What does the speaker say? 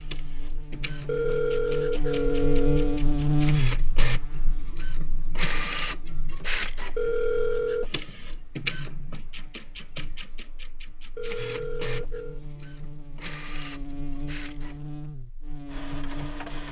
(no speech)